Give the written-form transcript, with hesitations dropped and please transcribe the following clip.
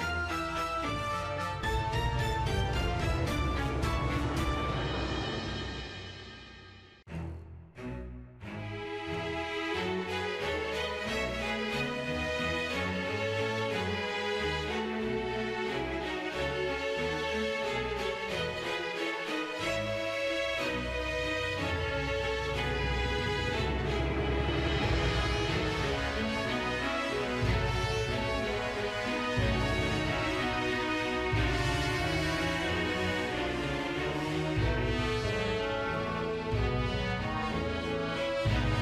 (no speech)